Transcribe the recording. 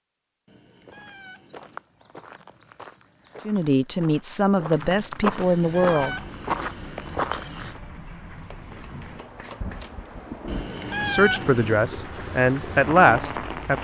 Opportunity to meet some of the best people in the world. Searched for the dress, and at last,